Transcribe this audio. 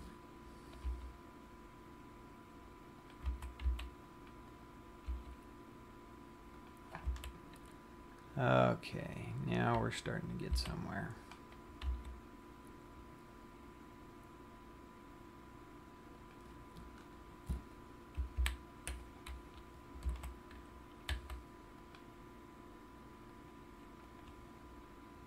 Okay, now we're starting to get somewhere.